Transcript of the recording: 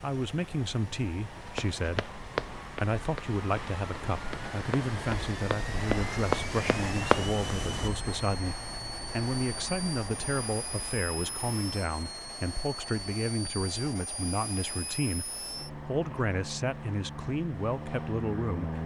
"I was making some tea," she said, "and I thought you would like to have a cup. I could even fancy that I could hear your dress brushing against the wallpaper close beside me." And when the excitement of the terrible affair was calming down, and Polk Street beginning to resume its monotonous routine, old Grannis sat in his clean, well-kept little room